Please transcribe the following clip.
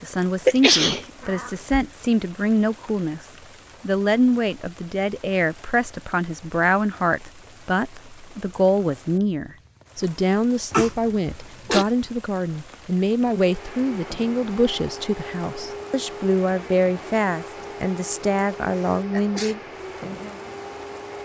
The sun was sinking, but its descent seemed to bring no coolness. The leaden weight of the dead air pressed upon his brow and heart, but the goal was near. So down the slope I went, got into the garden, and made my way through the tangled bushes to the house. The bush blue are very fast, and the stag are long-winded and heavy.